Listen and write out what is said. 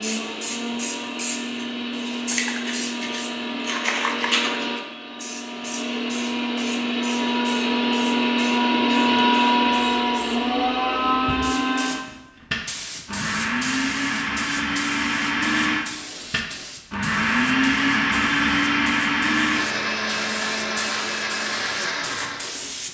(no speech)